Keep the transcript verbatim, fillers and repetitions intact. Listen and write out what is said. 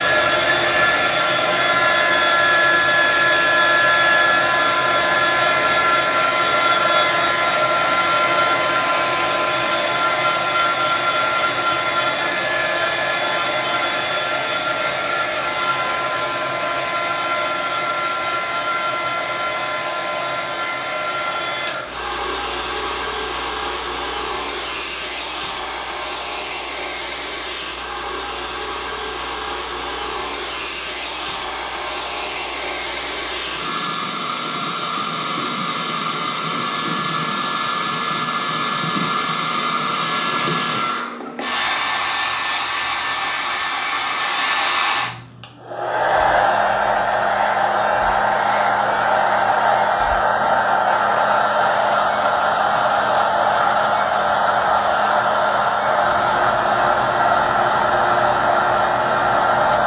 (no speech)